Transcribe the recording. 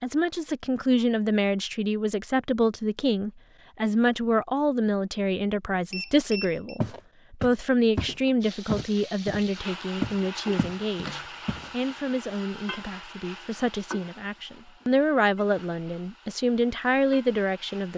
As much as the conclusion of the marriage treaty was acceptable to the king, as much were all the military enterprises disagreeable, both from the extreme difficulty of the undertaking in which he was engaged, and from his own incapacity for such a scene of action. On their arrival at London, assumed entirely the direction of the